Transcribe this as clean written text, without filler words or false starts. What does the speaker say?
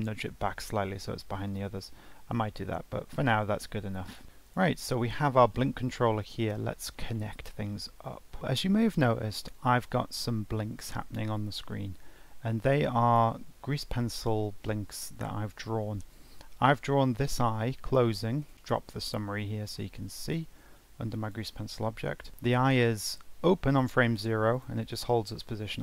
nudge it back slightly so it's behind the others. I might do that, but for now that's good enough. Right, so we have our blink controller here. Let's connect things up. As you may have noticed, I've got some blinks happening on the screen, and they are grease pencil blinks that I've drawn. I've drawn this eye closing. Drop the summary here so you can see under my grease pencil object. The eye is open on frame 0 and it just holds its position